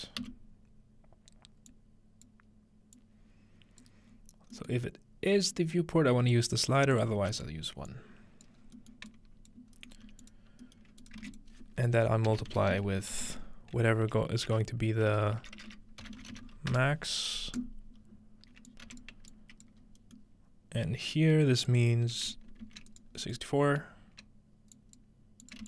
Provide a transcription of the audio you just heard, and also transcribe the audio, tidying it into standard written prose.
So if it is the viewport, I want to use the slider, otherwise I'll use 1. And that I'll multiply with whatever is going to be the max. And here this means 64.